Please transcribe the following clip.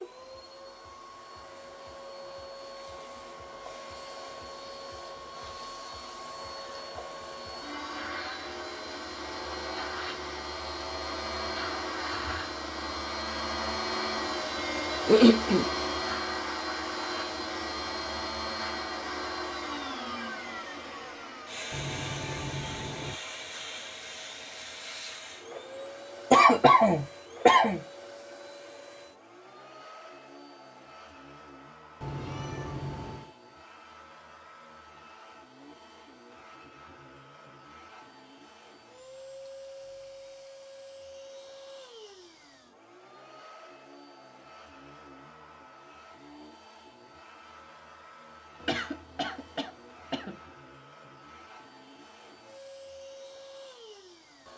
(no speech)